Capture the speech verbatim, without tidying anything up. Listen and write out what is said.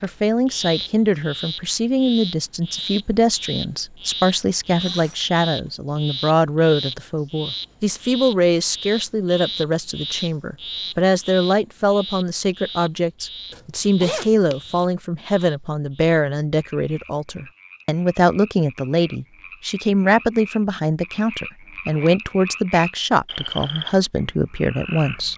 Her failing sight hindered her from perceiving in the distance a few pedestrians, sparsely scattered like shadows along the broad road of the Faubourg. These feeble rays scarcely lit up the rest of the chamber, but as their light fell upon the sacred objects, it seemed a halo falling from heaven upon the bare and undecorated altar. And without looking at the lady, she came rapidly from behind the counter, and went towards the back shop to call her husband, who appeared at once.